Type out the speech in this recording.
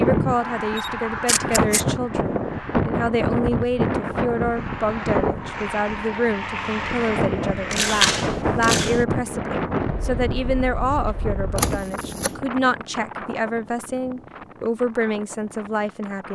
He recalled how they used to go to bed together as children, and how they only waited till Fyodor Bogdanovich was out of the room to fling pillows at each other and laugh irrepressibly, so that even their awe of Fyodor Bogdanovich could not check the ever-brimming sense of life and happiness